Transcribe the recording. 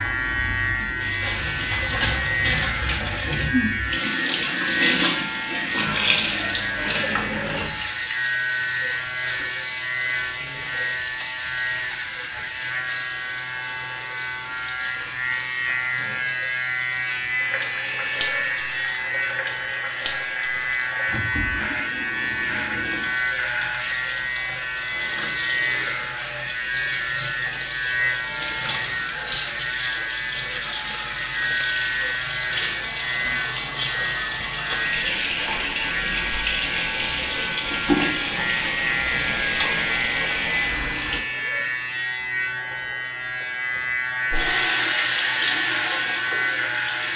(no speech)